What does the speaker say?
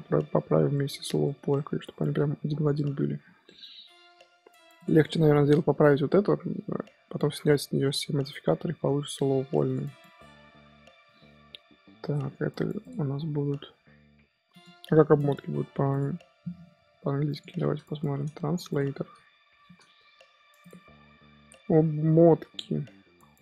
поправим вместе слово полькой, чтобы они прям один в один были. Легче, наверное, дело поправить вот это, потом снять с нее все модификаторы, и получится слово вольное. Так, это у нас будут... А как обмотки будут по-английски? Давайте посмотрим. Translator. Обмотки.